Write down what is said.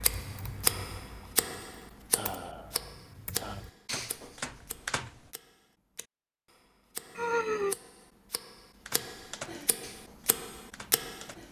(no speech)